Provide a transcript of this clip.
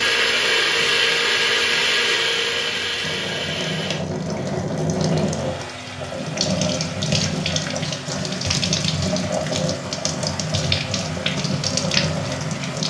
(no speech)